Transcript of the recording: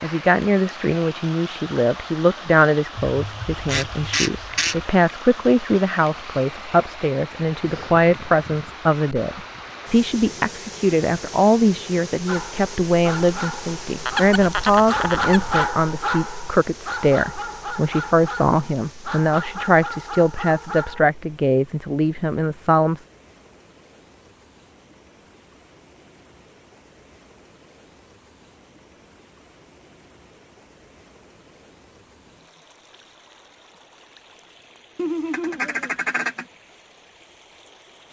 As he got near the street in which he knew she lived, he looked down at his clothes, his hands, and shoes. They passed quickly through the house place, upstairs, and into the quiet presence of the dead. He should be executed after all these years that he has kept away and lived in safety. There had been a pause of an instant on the steep, crooked stair when she first saw him, and now she tried to steal past his abstracted gaze and to leave him in the solemn